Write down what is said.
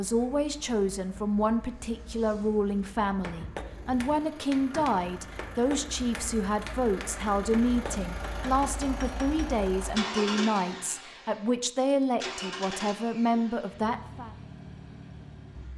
was always chosen from one particular ruling family, and when a king died, those chiefs who had votes held a meeting lasting for 3 days and 3 nights, at which they elected whatever member of that family